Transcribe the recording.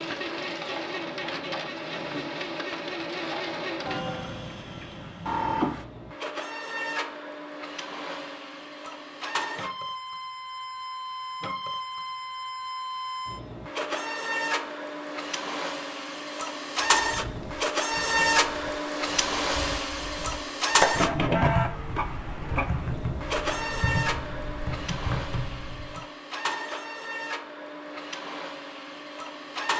(no speech)